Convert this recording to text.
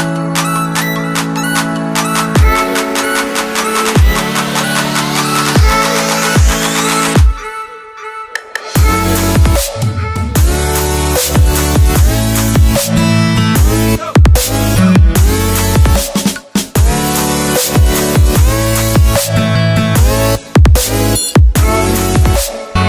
(no speech)